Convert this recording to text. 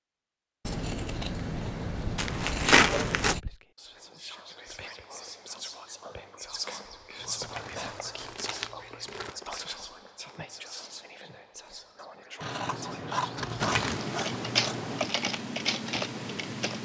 (no speech)